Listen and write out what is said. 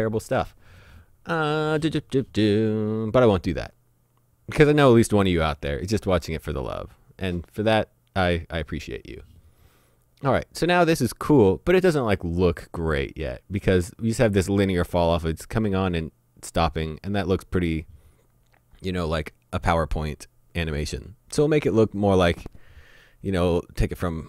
terrible stuff. But I won't do that because I know at least one of you out there is just watching it for the love, and for that I appreciate you. All right, so now this is cool, but it doesn't like look great yet because we just have this linear fall off. It's coming on and stopping, and that looks pretty, you know, like a PowerPoint animation. So we'll make it look more like, you know, take it from